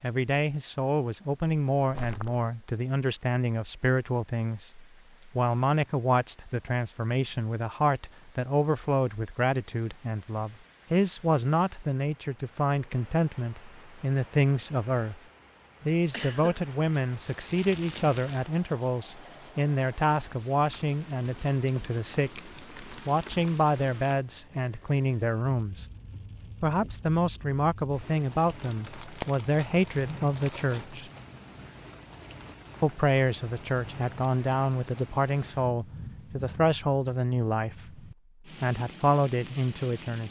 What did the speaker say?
Every day his soul was opening more and more to the understanding of spiritual things, while Monica watched the transformation with a heart that overflowed with gratitude and love. His was not the nature to find contentment in the things of earth. These devoted women succeeded each other at intervals in their task of washing and attending to the sick, watching by their beds and cleaning their rooms. Perhaps the most remarkable thing about them was their hatred of the Church. Full prayers of the Church had gone down with the departing soul to the threshold of the new life, and had followed it into eternity.